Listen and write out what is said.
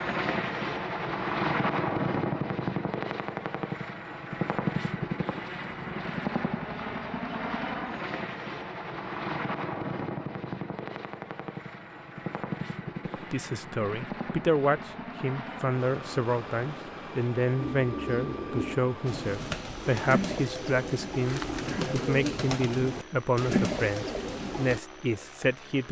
This story, Peter watched him flounder several times, and then ventured to show himself. Perhaps his black skin would make him be looked upon as a friend. "Nest is," said he